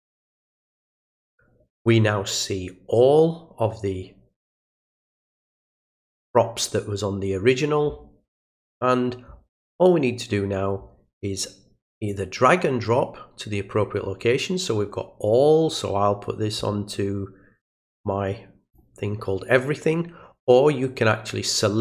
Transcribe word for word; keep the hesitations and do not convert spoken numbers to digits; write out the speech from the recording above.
we now see all of the props that was on the original, and all we need to do now is either drag and drop to the appropriate location. So we've got all, so I'll put this onto my thing called everything, or you can actually select